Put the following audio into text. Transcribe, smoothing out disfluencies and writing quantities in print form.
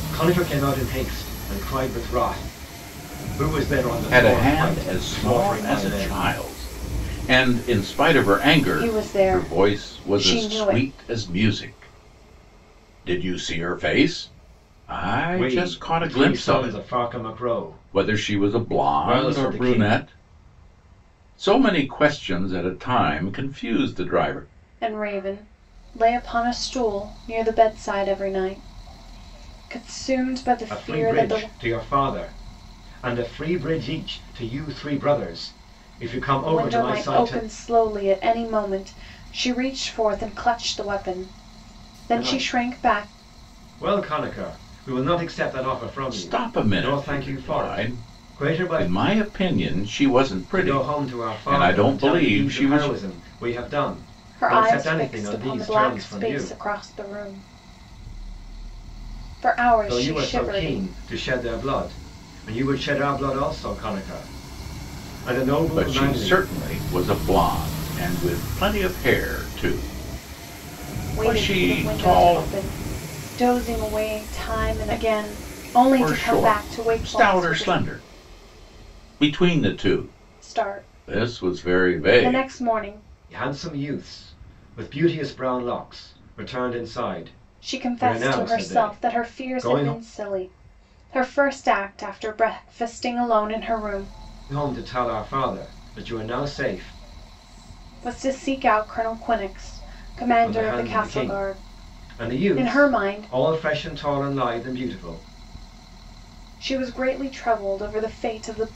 Conifer came out in haste and cried with wrath. Boo was then on the floor. Had a hand as small as a child's, and in spite of her anger, her voice was as sweet as music. Did you see her face? I just caught a glimpse of it. Whether she was a blonde or brunette. So many questions at a time confused the driver. And Raven lay upon a stool near the bedside every night, consumed by the fear that the... to your father, and a free bridge each to you 3 brothers, if you come over to my side. The window might open slowly at any moment. She reached forth and clutched the weapon. Then she shrank back. Well, Connachar, we will not accept that offer from you. Stop a minute. No, thank you for it. In my opinion, she wasn't pretty, go home to our father, and I don't believe she was... heroism we have done. Her eyes fixed upon the black space across the room. For hours she shivered. You were so keen to shed their blood, and you would shed our blood also, Connachar. And a noble but she certainly was a blonde, and with plenty of hair, too. Was she tall? Dozing away time and again, only to come back to wake. Stout or slender? Between the two. Start. This was very vague. The next morning, handsome youths with beauteous brown locks returned inside. She confessed to herself that her fears had been silly. Her first act after breakfasting alone in her room, home to tell our father that you are now safe, was to seek out Colonel Quinnox, commander of the Castle Guard. And the youths, in her mind, all fresh and tall and lithe and beautiful. She was greatly troubled over the fate of the